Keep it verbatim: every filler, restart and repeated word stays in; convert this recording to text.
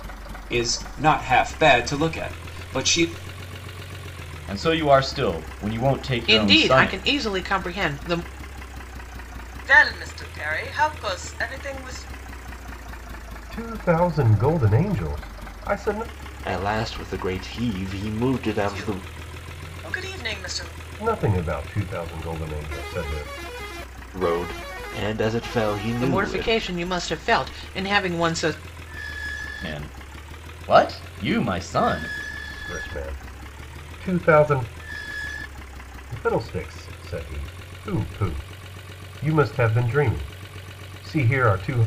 is not half bad to look at. But she... And so you are still, when you won't take your Indeed, own son. Indeed, I can easily comprehend the... Well, Mister Perry, help us. Everything was... Two thousand golden angels? I said no... At last, with a great heave, he moved it out of the... Oh, good evening, Mister... Nothing about two thousand golden angels, said the... road. And as it fell, he knew The mortification it. you must have felt in having one so... Man. What? You, my son? Rich man. Two thousand... Fiddlesticks, said he. Pooh, pooh. You must have been dreaming. See, here are two...